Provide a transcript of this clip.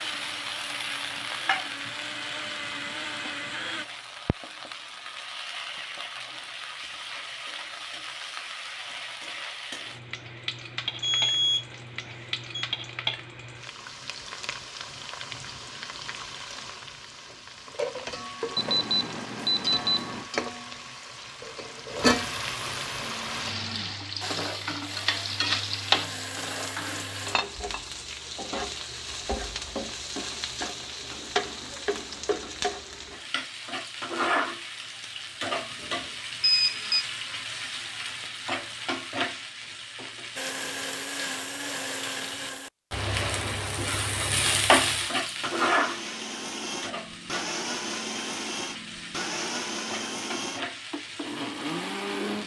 (no speech)